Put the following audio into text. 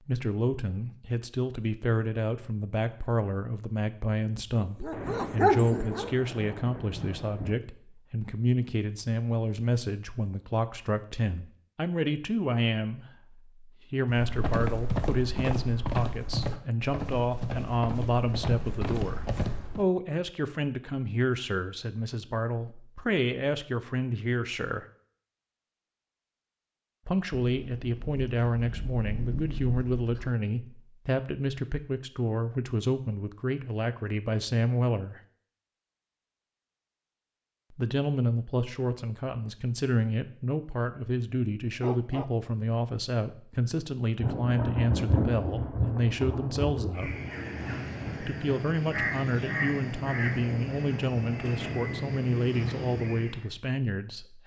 Mr. Lowton had still to be ferreted out from the back parlour of the Magpie and Stump, and Job had scarcely accomplished this object, and communicated Sam Weller's message, when the clock struck 10. "I'm ready too, I am." Here Master Bartle put his hands in his pockets, and jumped off and on the bottom step of the door. "Oh, ask your friend to come here, sir," said Mrs. Bartle. "Pray ask your friend here, sir." Punctually at the appointed hour next morning, the good-humoured little attorney tapped at Mr. Pickwick's door, which was opened with great alacrity by Sam Weller. The gentleman in the plush shorts and cottons, considering it no part of his duty to show the people from the office out, consistently declined to answer the bell, and they showed themselves out. "To feel very much honoured at you and Tommy being the only gentlemen to escort so many ladies all the way to the Spaniards,"